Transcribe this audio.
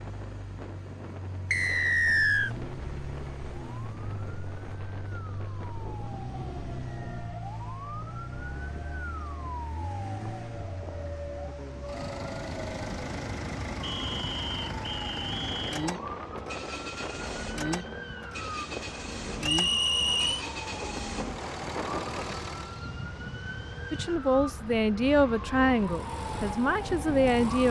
Which involves the idea of a triangle as much as the idea